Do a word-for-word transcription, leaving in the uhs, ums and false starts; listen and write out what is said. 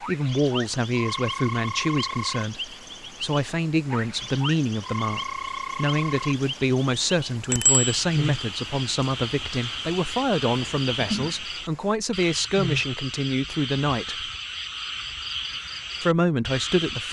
Even walls have ears where Fu Manchu is concerned, so I feigned ignorance of the meaning of the mark, knowing that he would be almost certain to employ the same methods upon some other victim. They were fired on from the vessels, and quite severe skirmishing continued through the night. For a moment I stood at the